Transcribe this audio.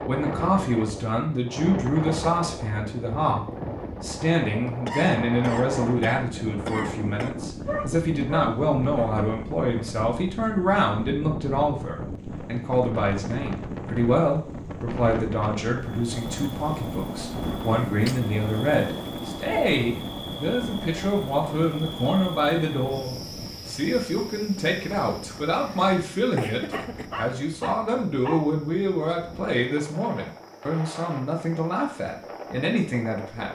When the coffee was done, the Jew drew the saucepan to the hob, standing then in an irresolute attitude for a few minutes, as if he did not well know how to employ himself. He turned round and looked at Oliver, and called him by his name. "Pretty well," replied the Dodger, producing 2 pocketbooks, one green and the other red. "Stay! There's a pitcher of water in the corner by the door. See if you can take it out without my filling it, as you saw them do when we were at play this morning. Learn some nothing to laugh at in anything that